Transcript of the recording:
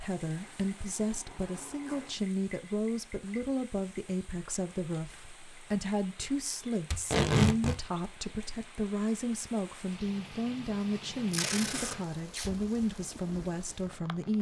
heather, and possessed but a single chimney that rose but little above the apex of the roof, and had 2 slits in the top to protect the rising smoke from being blown down the chimney into the cottage when the wind was from the west or from the east.